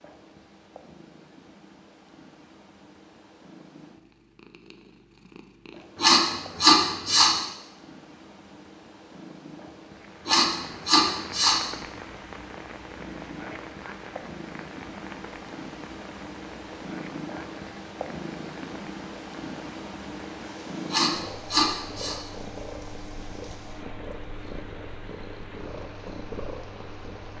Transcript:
(no speech)